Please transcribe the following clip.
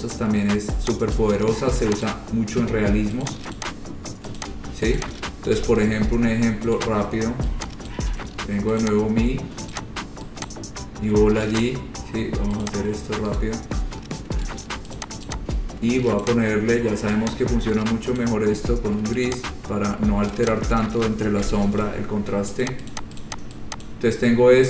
También es súper poderosa, se usa mucho en realismos, ¿sí? Entonces, por ejemplo, un ejemplo rápido, tengo de nuevo mi bola allí, ¿sí? Vamos a hacer esto rápido y voy a ponerle, ya sabemos que funciona mucho mejor esto con un gris para no alterar tanto entre la sombra, el contraste. Entonces tengo esto.